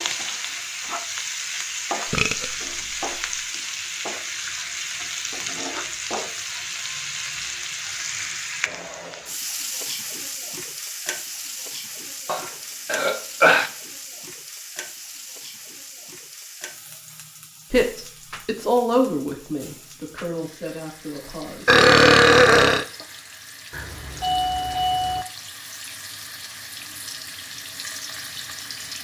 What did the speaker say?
Pitt, it's all over with me, the colonel said after a pause.